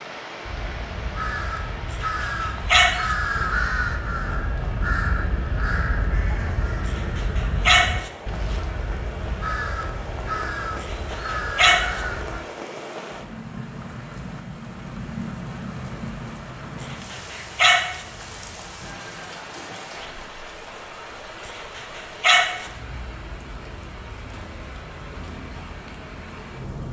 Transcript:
(no speech)